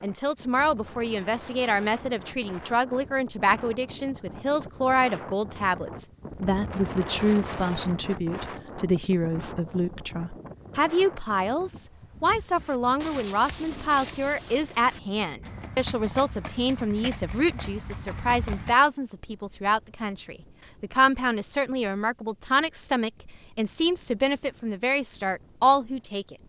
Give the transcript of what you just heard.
Until tomorrow, before you investigate our method of treating drug, liquor, and tobacco addictions with Hill's Chloride of Gold tablets. That was the true Spartan tribute to the heroes of Leuctra. Have you piles? Why suffer longer when Rossman's Pile Cure is at hand? Official results obtained from the use of root juice is surprising thousands of people throughout the country. The compound is certainly a remarkable tonic stomach and seems to benefit from the very start all who take it.